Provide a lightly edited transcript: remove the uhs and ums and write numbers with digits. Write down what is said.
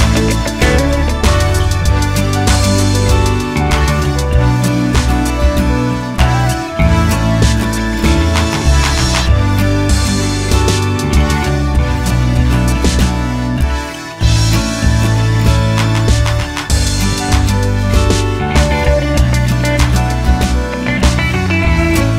(no speech)